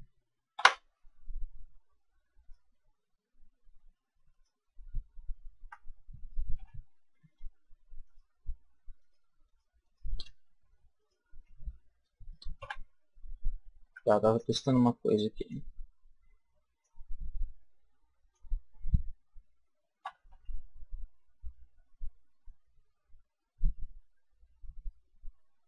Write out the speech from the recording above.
Já tava testando uma coisa aqui.